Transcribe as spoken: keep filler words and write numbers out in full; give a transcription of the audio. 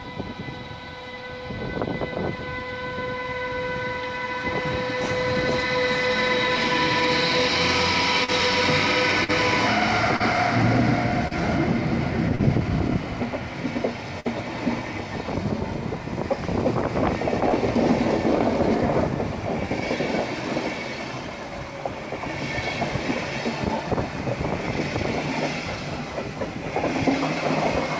(no speech)